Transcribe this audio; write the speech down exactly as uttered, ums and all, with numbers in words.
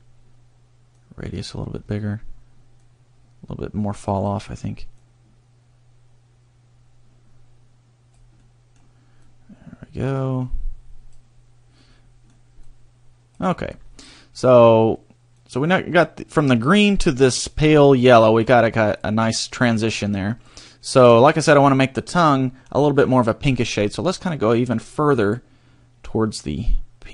Radius a little bit bigger. A little bit more fall off, I think. There we go. Okay. So so we got the, from the green to this pale yellow, we got a, a nice transition there. So like I said, I want to make the tongue a little bit more of a pinkish shade. So let's kind of go even further towards the